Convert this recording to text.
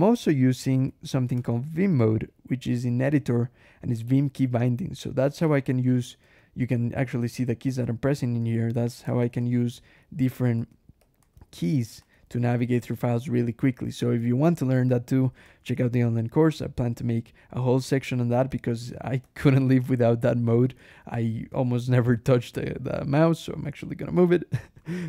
I'm also using something called Vim mode, which is in editor and it's Vim key binding. So that's how I can use, you can actually see the keys that I'm pressing in here. That's how I can use different keys to navigate through files really quickly. So if you want to learn that too, check out the online course. I plan to make a whole section on that because I couldn't live without that mode. I almost never touched the mouse, so I'm actually gonna move it.